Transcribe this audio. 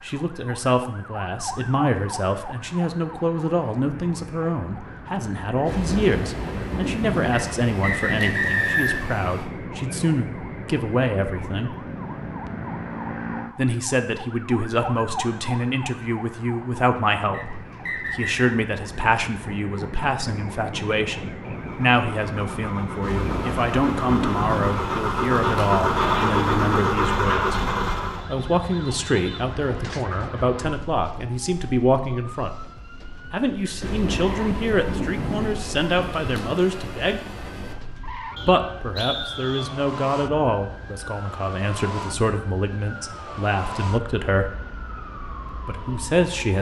She looked at herself in the glass, admired herself, and she has no clothes at all, no things of her own, hasn't had all these years, and she never asks anyone for anything. She is proud. She'd sooner give away everything. Then he said that he would do his utmost to obtain an interview with you without my help. He assured me that his passion for you was a passing infatuation. Now he has no feeling for you. If I don't come tomorrow, you'll hear of it all, and then remember these words. I was walking in the street, out there at the corner, about 10 o'clock, and he seemed to be walking in front. Haven't you seen children here at the street corners sent out by their mothers to beg? But perhaps there is no God at all, Raskolnikov answered with a sort of malignance, laughed and looked at her. But who says she has